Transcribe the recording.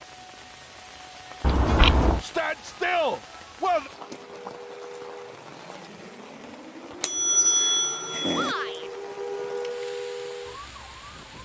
Stand still! Well... Why?